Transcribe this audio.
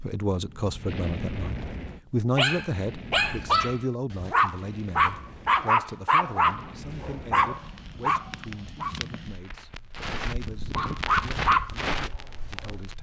but it was at Cosford Manor that night, with Nigel at the head, 'twixt jovial old Knight and the Lady Mary, whilst at the farther end son King Eadward, wedged between two servant maids, for his neighbours' great as he told his